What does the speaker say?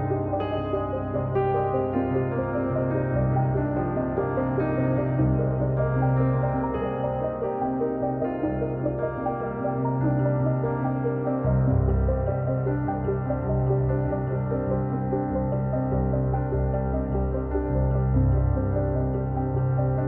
(no speech)